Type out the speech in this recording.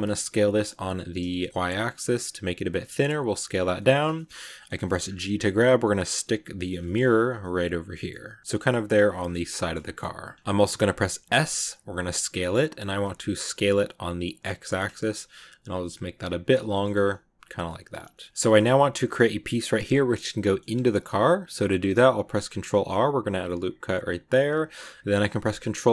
I'm going to scale this on the y-axis to make it a bit thinner. We'll scale that down. I can press G to grab. We're going to stick the mirror right over here. So kind of there on the side of the car. I'm also going to press S. We're going to scale it, and I want to scale it on the x-axis, and I'll just make that a bit longer, kind of like that. So I now want to create a piece right here which can go into the car. So to do that, I'll press Ctrl R. We're going to add a loop cut right there. Then I can press Ctrl